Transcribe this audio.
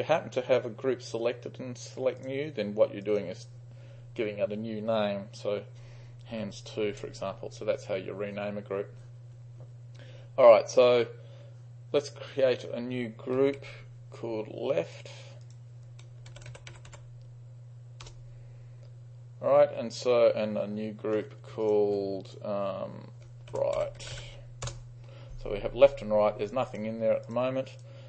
you happen to have a group selected and select new, then what you're doing is giving it a new name. So hands 2, for example. So that's how you rename a group. Alright, so let's create a new group called left. Alright, and a new group called right. So we have left and right. There's nothing in there at the moment.